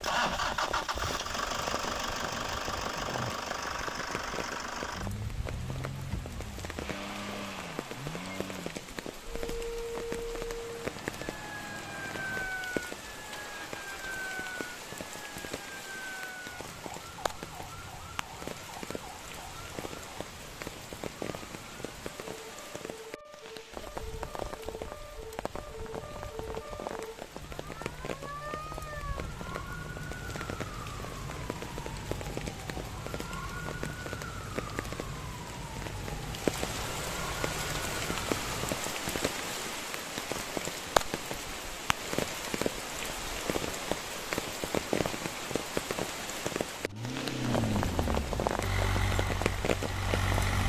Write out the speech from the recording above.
(no speech)